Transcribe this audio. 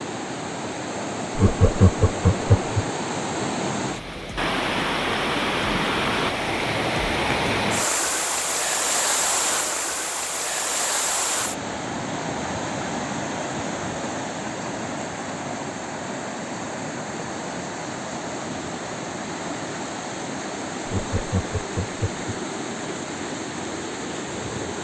(no speech)